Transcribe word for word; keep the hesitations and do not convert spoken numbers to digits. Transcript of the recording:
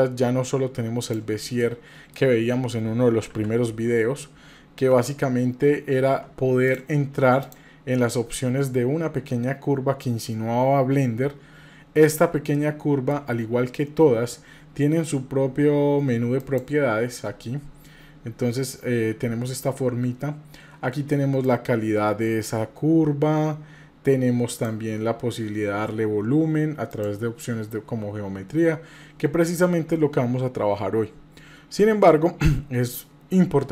Ya no solo tenemos el Bezier que veíamos en uno de los primeros videos, que básicamente era poder entrar en las opciones de una pequeña curva que insinuaba Blender. Esta pequeña curva, al igual que todas, tienen su propio menú de propiedades aquí. Entonces eh, tenemos esta formita. Aquí tenemos la calidad de esa curva. Tenemos también la posibilidad de darle volumen a través de opciones de, como geometría, que precisamente es lo que vamos a trabajar hoy. Sin embargo, es importante